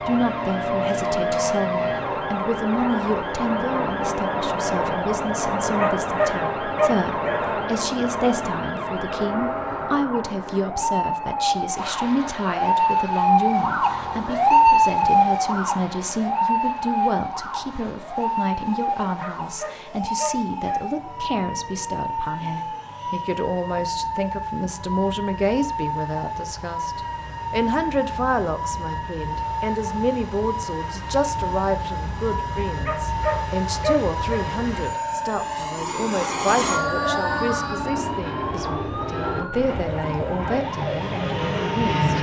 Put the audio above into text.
Do not therefore hesitate to sell me, and with the money you obtain go and establish yourself in business in some distant town. Third, as she is destined for the king, I would have you observe that she is extremely tired with a long journey, and before presenting her to his Majesty you will do well to keep her a fortnight in your own house, and to see that a little care is bestowed upon her." He could almost think of Mr. Mortimer Gazebee without disgust. "100 firelocks, my friend, and as many broadswords just arrived from good friends, and 200 or 300 stout fellows almost fighting which shall first possess thee," is what. And there they lay all that day and all the next.